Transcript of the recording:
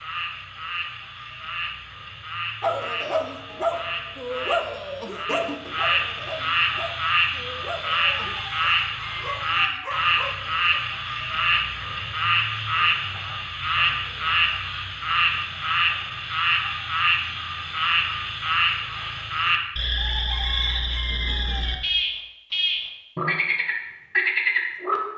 (no speech)